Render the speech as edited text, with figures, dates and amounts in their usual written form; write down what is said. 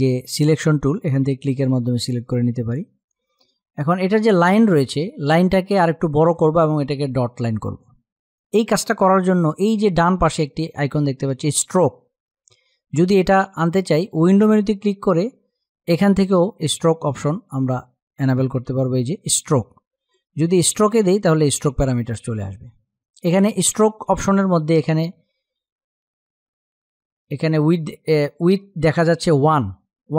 যে selection tool, এখান থেকে ক্লিকের মাধ্যমে সিলেক্ট করে নিতে পারি। এখন এটার যে লাইন রয়েছে, লাইনটাকে আরেকটু বড় করব এবং এটাকে ডট লাইন করব। এই কাজটা করার জন্য এই যে ডান পাশে একটি আইকন দেখতে পাচ্ছি স্ট্রোক, যদি এটা আনতে চাই উইন্ডো মেনুতে ক্লিক করে এখান থেকেও স্ট্রোক অপশন আমরা এনাবেল করতে পারবো। এই যে স্ট্রোক, যদি স্ট্রোকে দেই তাহলে স্ট্রোক প্যারামিটার চলে আসবে। এখানে স্ট্রোক অপশনের মধ্যে এখানে উইথ দেখা যাচ্ছে 1